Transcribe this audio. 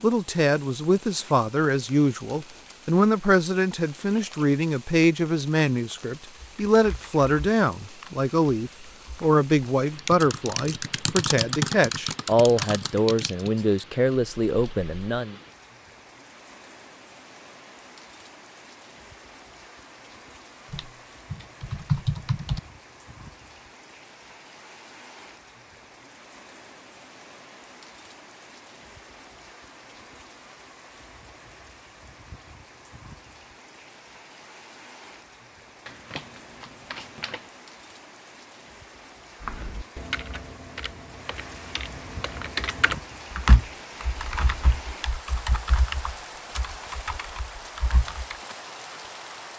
Little Tad was with his father as usual, and when the President had finished reading a page of his manuscript he let it flutter down, like a leaf, or a big white butterfly, for Tad to catch. All had doors and windows carelessly open, and none